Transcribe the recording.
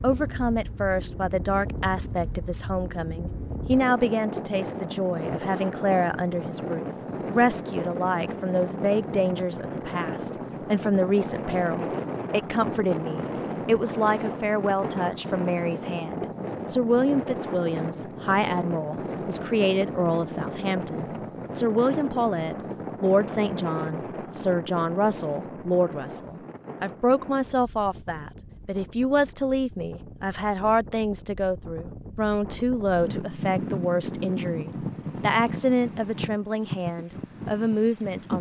Overcome at first by the dark aspect of this homecoming, he now began to taste the joy of having Clara under his roof, rescued alike from those vague dangers of the past and from the recent peril. It comforted me. It was like a farewell touch from Mary's hand. Sir William Fitzwilliams, High Admiral, was created Earl of Southampton. Sir William Paulet, Lord St. John, Sir John Russell, Lord Russell. I've broke myself off that, but if you was to leave me, I've had hard things to go through, thrown too low to effect the worst injury. The accident of a trembling hand, of a movement on